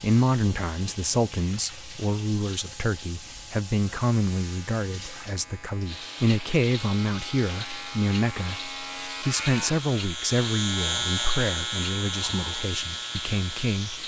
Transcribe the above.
In modern times, the sultans, or rulers of Turkey, have been commonly regarded as the caliph. In a cave on Mount Hira, near Mecca, he spent several weeks every year in prayer and religious meditation. He became king